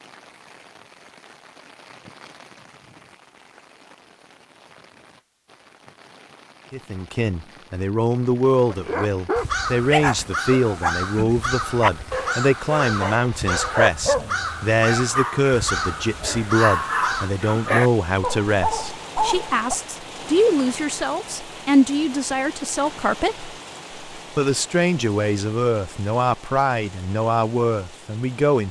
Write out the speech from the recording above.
Kith and kin, and they roamed the world at will. They ranged the field and they roved the flood, and they climbed the mountain's crest. Theirs is the curse of the gypsy blood, and they don't know how to rest. She asks, do you lose yourselves, and do you desire to sell carpet? But the stranger ways of earth know our pride and know our worth, and we go in